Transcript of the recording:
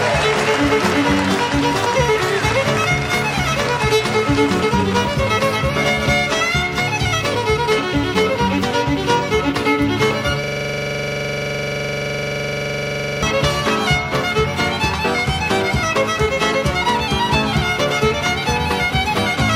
(no speech)